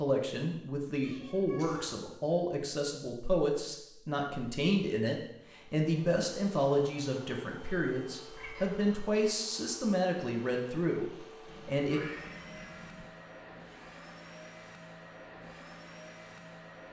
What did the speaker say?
collection with the whole works of all accessible poets not contained in it, and the best anthologies of different periods, have been twice systematically read through, and it